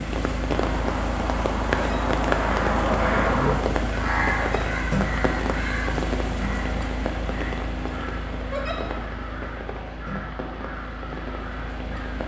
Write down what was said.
(no speech)